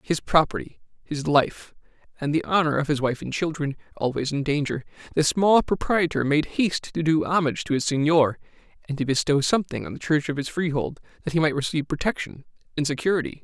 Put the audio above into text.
his property, his life, and the honor of his wife and children always in danger, the small proprietor made haste to do homage to his seigneur, and to bestow something on the church of his freehold, that he might receive protection and security.